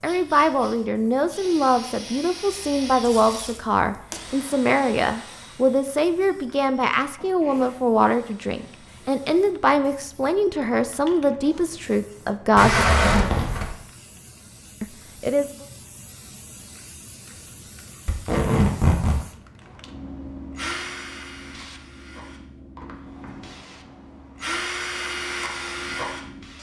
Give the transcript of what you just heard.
Every Bible reader knows and loves a beautiful scene by the well of Sychar in Samaria, where the Savior began by asking a woman for water to drink, and ended by explaining to her some of the deepest truths of God. It is